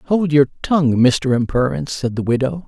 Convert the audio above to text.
"Hold your tongue, Mr. Imperence," said the widow.